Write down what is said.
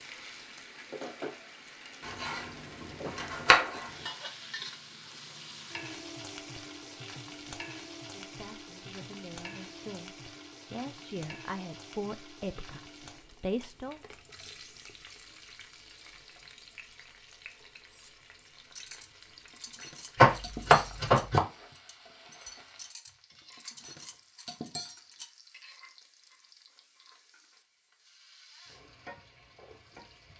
Exactly what the mayor is doing. Last year I had 4 apricots. They stole.